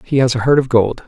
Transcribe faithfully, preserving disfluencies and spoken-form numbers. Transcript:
He has a heart of gold.